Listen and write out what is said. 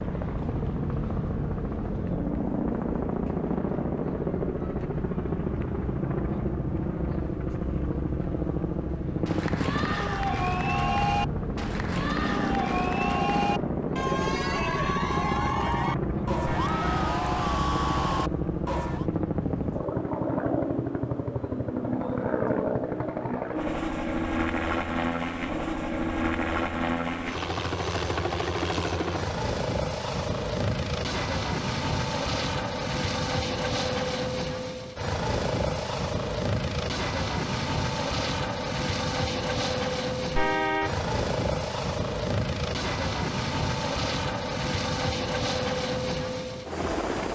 (no speech)